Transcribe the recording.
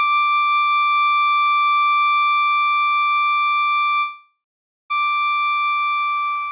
(no speech)